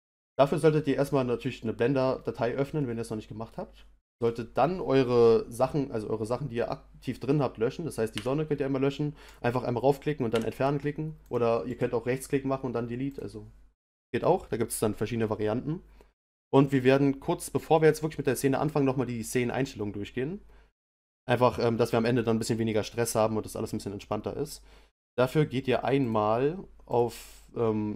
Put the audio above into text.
Dafür solltet ihr erstmal natürlich eine Blender-Datei öffnen, wenn ihr es noch nicht gemacht habt. Solltet dann eure Sachen, die ihr aktiv drin habt, löschen. Das heißt, die Sonne könnt ihr einmal löschen, einfach einmal raufklicken und dann entfernen klicken. Oder ihr könnt auch Rechtsklick machen und dann Delete. Also geht auch, da gibt es dann verschiedene Varianten. Und wir werden kurz, bevor wir jetzt wirklich mit der Szene anfangen, nochmal die Szeneneinstellungen durchgehen. Einfach, dass wir am Ende dann ein bisschen weniger Stress haben und das alles ein bisschen entspannter ist. Dafür geht ihr einmal auf